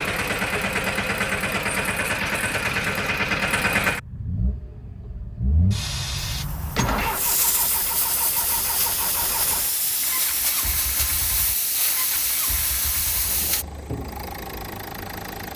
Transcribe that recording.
(no speech)